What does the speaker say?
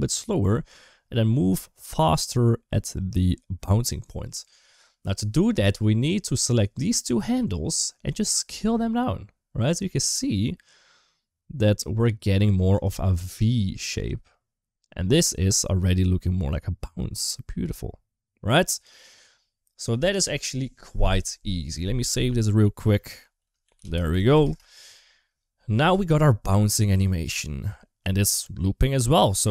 bit slower and then move faster at the bouncing points. Now to do that, we need to select these two handles and just scale them down, right? So you can see that we're getting more of a V shape. And this is already looking more like a bounce. Beautiful, right? So that is actually quite easy. Let me save this real quick. There we go. Now we got our bouncing animation and it's looping as well. So